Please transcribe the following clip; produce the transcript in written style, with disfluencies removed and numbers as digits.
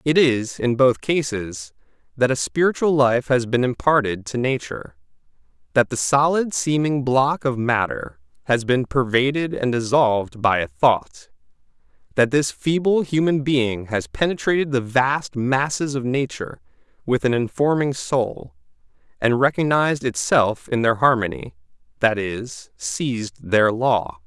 It is, in both cases, that a spiritual life has been imparted to nature, that the solid seeming block of matter has been pervaded and dissolved by a thought, that this feeble human being has penetrated the vast masses of nature with an informing soul, and recognized itself in their harmony, that is, seized their law.